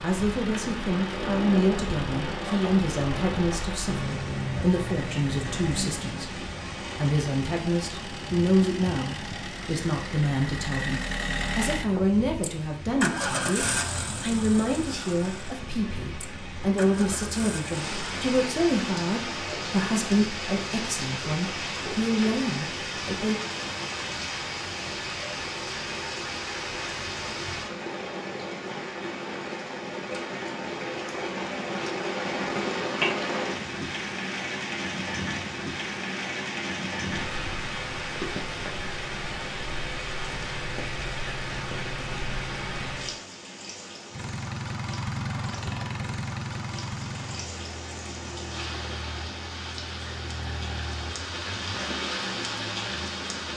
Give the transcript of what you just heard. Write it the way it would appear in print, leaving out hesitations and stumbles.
As little does he think how near together he and his antagonist have suffered in the fortunes of two sisters, and his antagonist, who knows it now, is not the man to tell him. As if I were never to have done it, Teddy, I'm reminded here of Pee-Pee and old Mr. Turveydrop. He works very hard, her husband an excellent one, he'll learn,